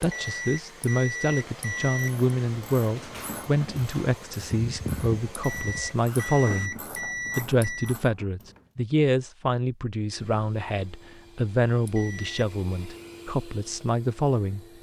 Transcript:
Duchesses, the most delicate and charming women in the world, went into ecstasies over couplets like the following, addressed to the Federates. The years finally produce round ahead a venerable dishevelment. Couplets like the following,